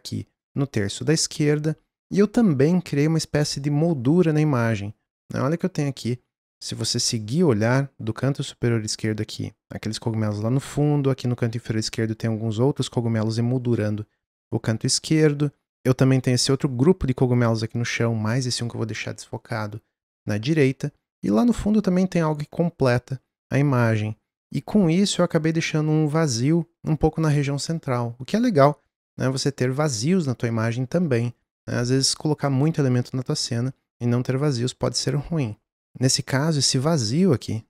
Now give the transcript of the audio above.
aqui no terço da esquerda. E eu também criei uma espécie de moldura na imagem. Olha o que eu tenho aqui. Se você seguir olhar do canto superior esquerdo aqui, aqueles cogumelos lá no fundo, aqui no canto inferior esquerdo tem alguns outros cogumelos emoldurando o canto esquerdo. Eu também tenho esse outro grupo de cogumelos aqui no chão, mais esse um que eu vou deixar desfocado na direita. E lá no fundo também tem algo que completa a imagem. E com isso eu acabei deixando um vazio um pouco na região central, o que é legal, né? Você ter vazios na tua imagem também. Né? Às vezes colocar muito elemento na tua cena e não ter vazios pode ser ruim. Nesse caso, esse vazio aqui